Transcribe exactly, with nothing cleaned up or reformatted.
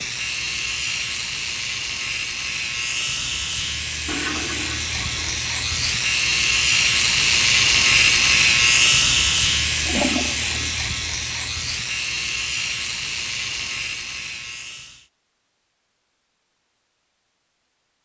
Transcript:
(no speech)